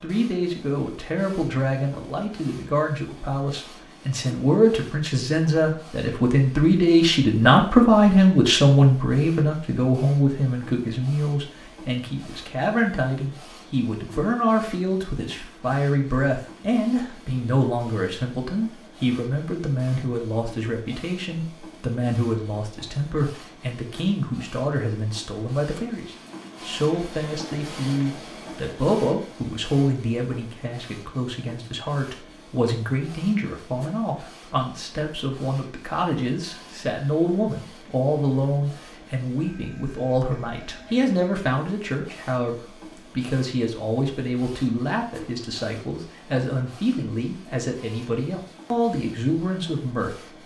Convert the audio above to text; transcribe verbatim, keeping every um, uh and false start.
Three days ago, a terrible dragon alighted in the gardens of the palace and sent word to Princess Zenza that if within three days she did not provide him with someone brave enough to go home with him and cook his meals and keep his cavern tidy, he would burn our fields with his fiery breath. And, being no longer a simpleton, he remembered the man who had lost his reputation, the man who had lost his temper, and the king whose daughter had been stolen by the fairies. So fast they flew that Bobo, who was holding the ebony casket close against his heart, was in great danger of falling off. On the steps of one of the cottages sat an old woman, all alone and weeping with all her might. He has never founded a church, however, because he has always been able to laugh at his disciples as unfeelingly as at anybody else. All the exuberance of mirth